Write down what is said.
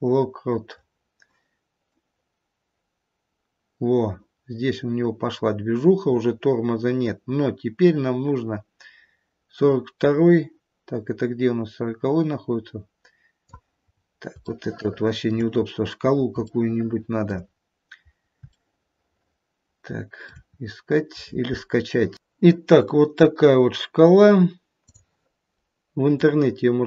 Lockout. Во, здесь у него пошла движуха, уже тормоза нет. Но теперь нам нужно 42-й. Так, это где у нас 40-й находится? Так, вот это вот вообще неудобство. Шкалу какую-нибудь надо. Так, искать или скачать. Итак, вот такая вот шкала. В интернете ее можно